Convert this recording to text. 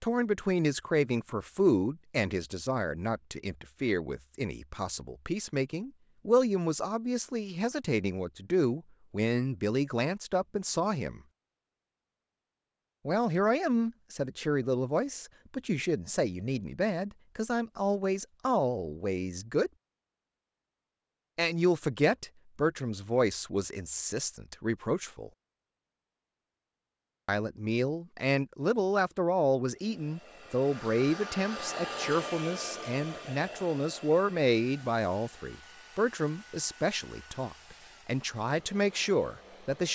Torn between his craving for food and his desire not to interfere with any possible peacemaking, William was obviously hesitating what to do when Billy glanced up and saw him. "Well, here I am," said a cheery little voice. "But you shouldn't say you need me bad, 'cause I'm always good." "And you'll forget?" Bertram's voice was insistent, reproachful. Silent meal, and little, after all, was eaten, though brave attempts at cheerfulness and naturalness were made by all three. Bertram especially talked, and tried to make sure that the